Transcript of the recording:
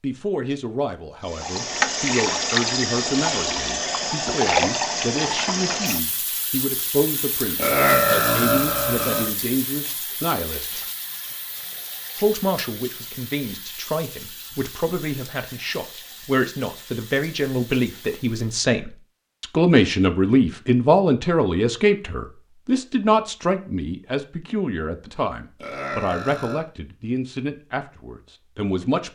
Before his arrival, however, he wrote urging her to marry him, declaring that if she refused, he would expose the princess as aiding and abetting dangerous nihilists. Court-martial which was convened to try him would probably have had him shot, were it not for the very general belief that he was insane. Exclamation of relief involuntarily escaped her. This did not strike me as peculiar at the time, but I recollected the incident afterwards, and was much